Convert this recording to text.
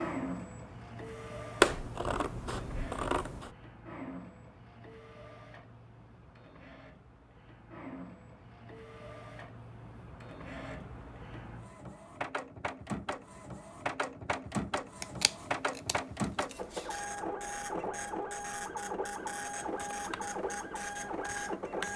(no speech)